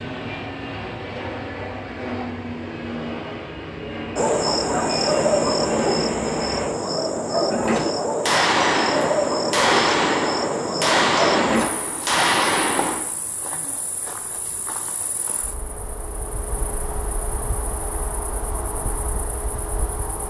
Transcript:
(no speech)